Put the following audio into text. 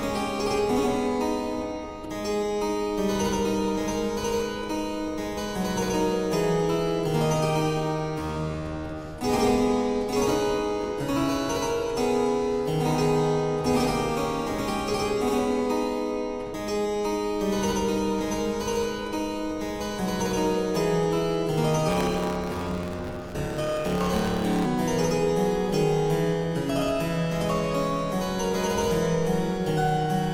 (no speech)